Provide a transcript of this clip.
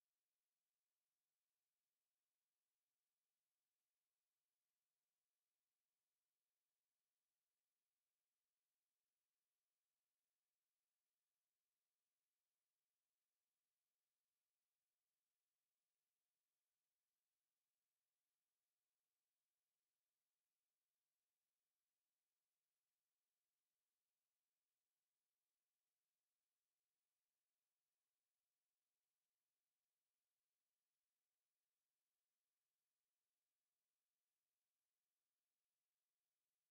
(no speech)